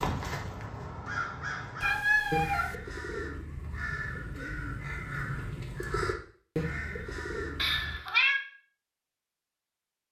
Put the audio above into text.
(no speech)